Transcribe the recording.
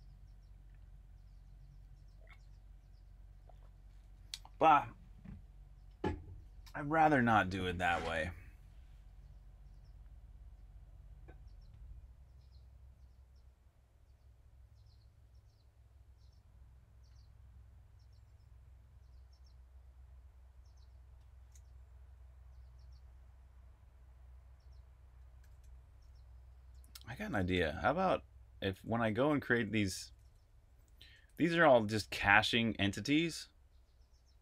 But I'd rather not do it that way. I got an idea. How about if when I go and create these are all just caching entities.